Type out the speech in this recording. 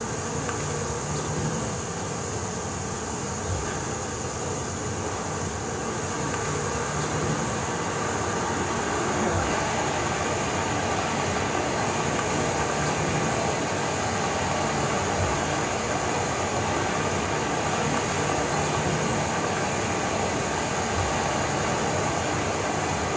(no speech)